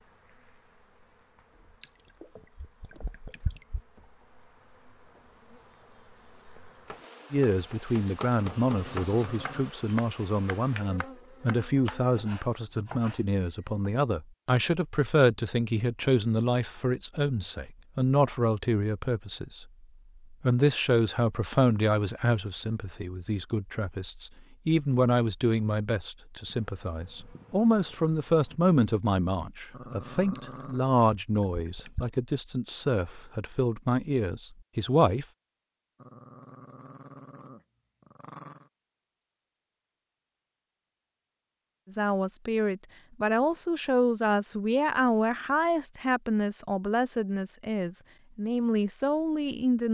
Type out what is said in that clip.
Years between the Grand Monarch with all his troops and marshals on the one hand, and a few thousand Protestant mountaineers upon the other. I should have preferred to think he had chosen the life for its own sake, and not for ulterior purposes. And this shows how profoundly I was out of sympathy with these good Trappists, even when I was doing my best to sympathize. Almost from the first moment of my march, a faint, large noise, like a distant surf, had filled my ears. His wife, our spirit, but also shows us where our highest happiness or blessedness is, namely solely in the